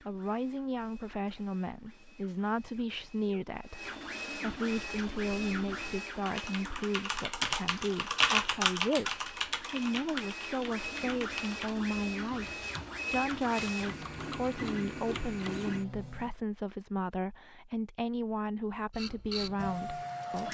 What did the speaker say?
A rising young professional man is not to be sneered at least until he makes his start and proves what he can do. I'll tell you this, I never was so afraid in all my life. John Jardine was courting me openly in the presence of his mother and anyone who happened to be around.